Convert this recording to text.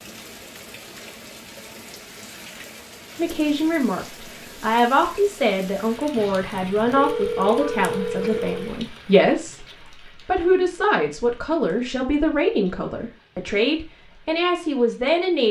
Occasion remarked, "I have often said that Uncle Mord had run off with all the talents of the family." "Yes, but who decides what color shall be the reigning color?" "A trade, and as he was then a native